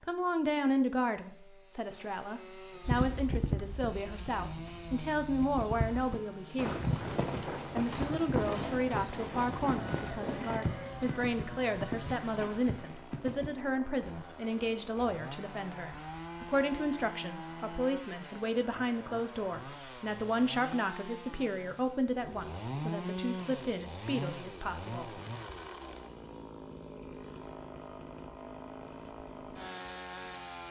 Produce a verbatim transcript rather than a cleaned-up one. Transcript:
"Come 'long down in de garden," said Estralla, now as interested as Sylvia herself, "an' tells me more whar nobody'll be hearin'," and the two little girls hurried off to a far corner of the pleasant garden. Miss Vrain declared that her stepmother was innocent, visited her in prison, and engaged a lawyer to defend her. According to instructions, a policeman had waited behind the closed door, and at the one sharp knock of his superior opened it at once, so that the two slipped in as speedily as possible.